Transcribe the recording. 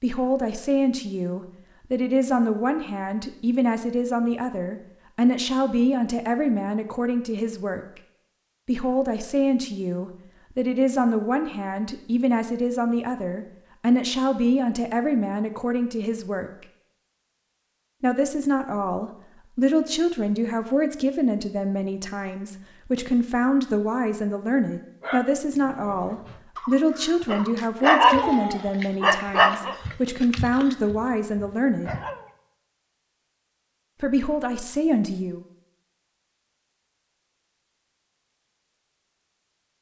Behold, I say unto you, that it is on the one hand, even as it is on the other, and it shall be unto every man according to his work. Behold, I say unto you, that it is on the one hand, even as it is on the other, and it shall be unto every man according to his work. Now this is not all. Little children do have words given unto them many times, which confound the wise and the learned. Now this is not all. Little children do have words given unto them many times, which confound the wise and the learned. For behold, I say unto you,